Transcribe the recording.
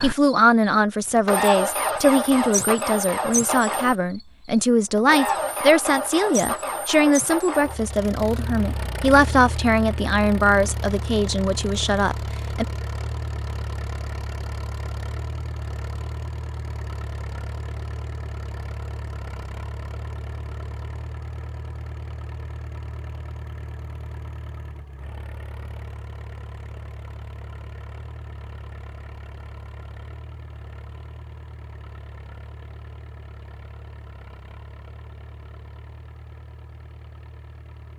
He flew on and on for seveal days, till he came to a great desert where he saw a cavern, and to his delight, there sat Celia, sharing the simple breakfast of an old hermit. He left off tearing at the iron bars of the cage in which he was shut up, and